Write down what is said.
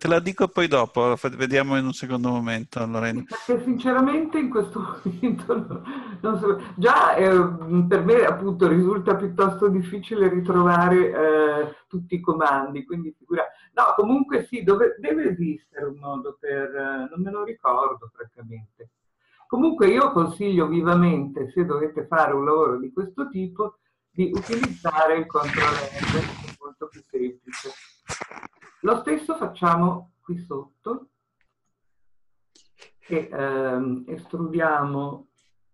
Te la dico poi dopo, vediamo in un secondo momento, Lorena. Perché sinceramente in questo momento non so. Già per me appunto risulta piuttosto difficile ritrovare tutti i comandi, quindi no, comunque sì, deve esistere un modo per... non me lo ricordo francamente. Comunque io consiglio vivamente, se dovete fare un lavoro di questo tipo, di utilizzare il CTRL-R, è molto più semplice. Lo stesso facciamo qui sotto e estrudiamo